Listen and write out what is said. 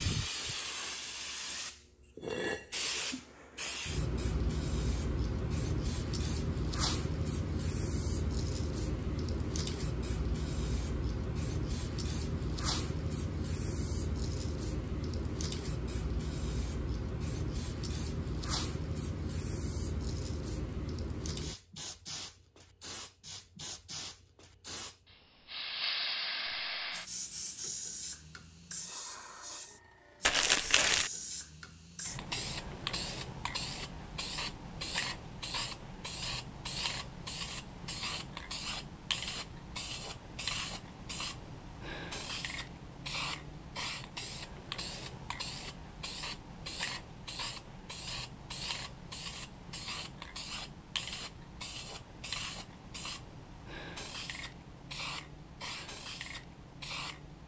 (no speech)